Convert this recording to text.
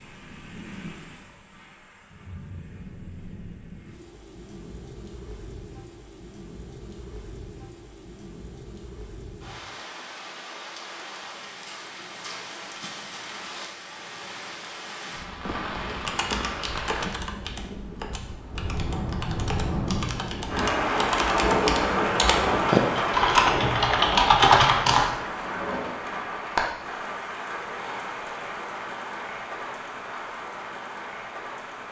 (no speech)